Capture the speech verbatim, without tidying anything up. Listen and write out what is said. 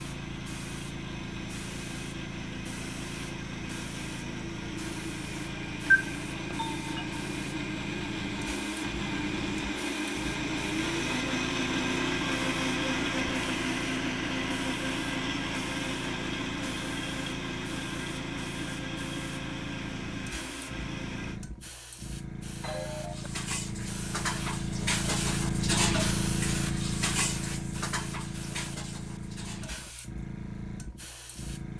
(no speech)